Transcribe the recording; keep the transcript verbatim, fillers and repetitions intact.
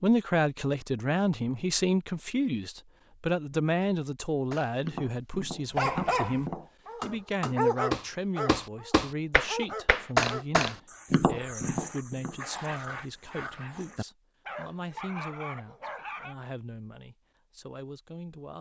When the crowd collected round him he seemed confused, but at the demand of the tall lad who had pushed his way up to him, he began in a rather tremulous voice to read the sheet from the beginning, staring with a good-natured smile at his coat and boots. "My things are worn out, and I have no money, so I was going to ask